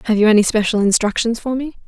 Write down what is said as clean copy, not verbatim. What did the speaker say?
Have you any special instructions for me?